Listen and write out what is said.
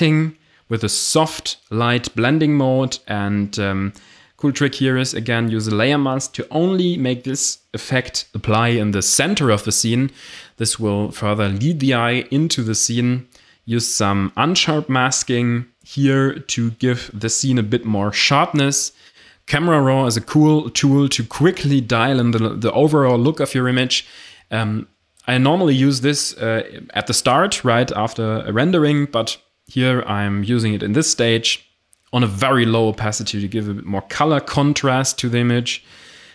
with a soft light blending mode. And cool trick here is, again, use a layer mask to only make this effect apply in the center of the scene. This will further lead the eye into the scene. Use some unsharp masking here to give the scene a bit more sharpness. Camera Raw is a cool tool to quickly dial in the overall look of your image. I normally use this at the start, right after a rendering, but here I'm using it in this stage on a very low opacity to give a bit more color contrast to the image.